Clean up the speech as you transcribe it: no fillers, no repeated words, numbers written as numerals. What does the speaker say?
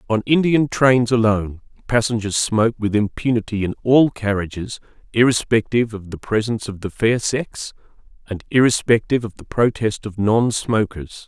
On Indian trains alone, passengers smoke with impunity in all carriages, irrespective of the presence of the fair sex and irrespective of the protest of non-smokers.